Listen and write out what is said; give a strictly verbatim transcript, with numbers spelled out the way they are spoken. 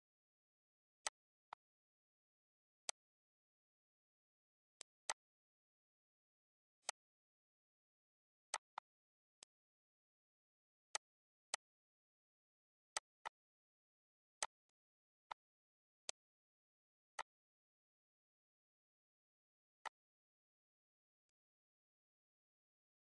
(no speech)